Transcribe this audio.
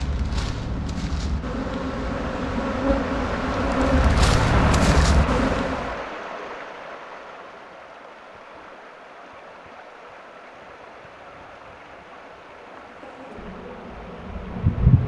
(no speech)